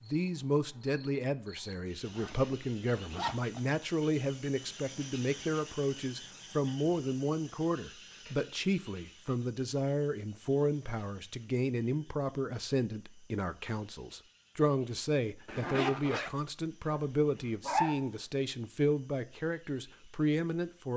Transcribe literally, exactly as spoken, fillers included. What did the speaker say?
These most deadly adversaries of Republican government might naturally have been expected to make their approaches from more than one quarter, but chiefly from the desire in foreign powers to gain an improper ascendant in our councils. Strong to say that there will be a constant probability of seeing the station filled by characters preeminent for